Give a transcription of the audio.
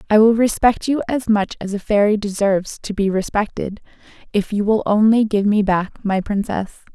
I will respect you as much as a fairy deserves to be respected, if you will only give me back my princess."